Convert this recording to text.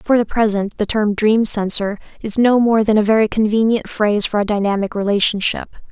For the present, the term dream sensor is no more than a very convenient phrase for a dynamic relationship.